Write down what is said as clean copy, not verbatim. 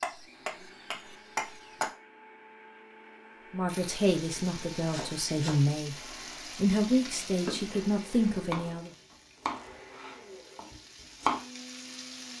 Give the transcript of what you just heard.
Margaret Hale is not the girl to say him nay. In her weak state she could not think of any other.